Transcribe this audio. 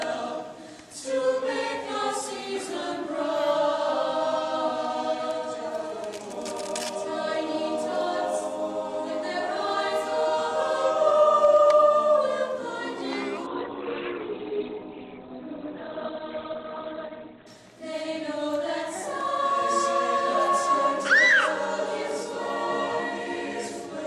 (no speech)